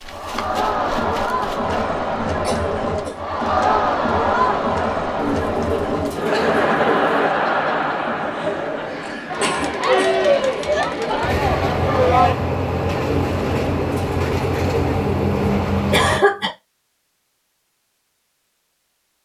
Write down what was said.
(no speech)